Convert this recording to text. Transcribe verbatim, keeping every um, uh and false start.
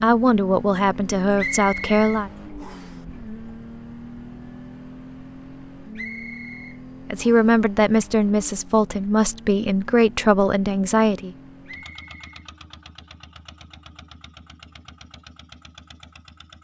I wonder what will happen to her in South Carolina. As he remembered that Mister and Missus Fulton must be in great trouble and anxiety.